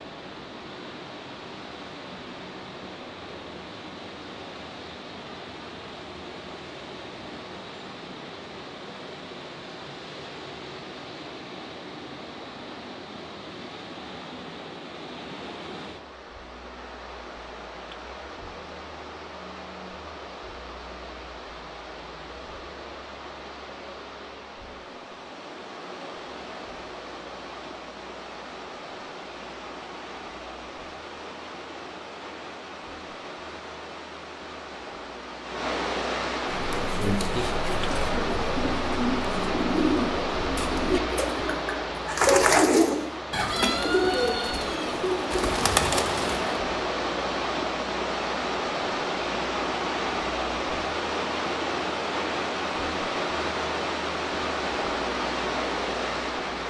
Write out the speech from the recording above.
(no speech)